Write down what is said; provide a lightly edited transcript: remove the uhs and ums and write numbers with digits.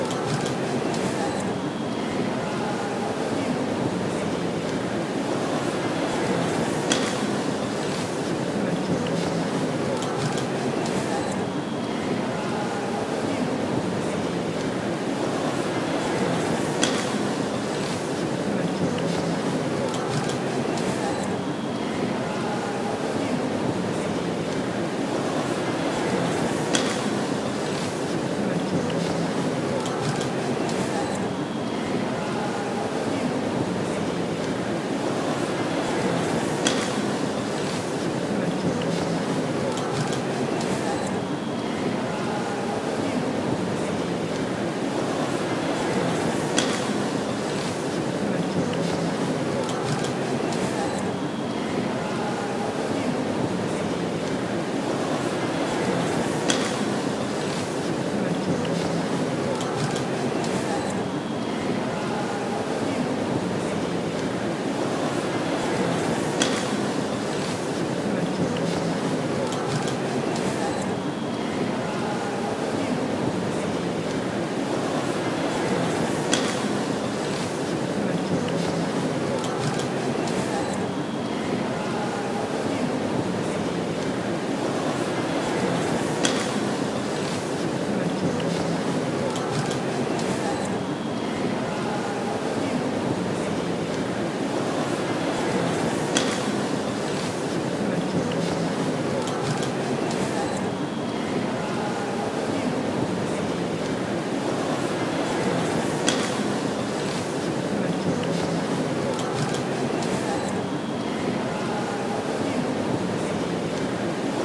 (no speech)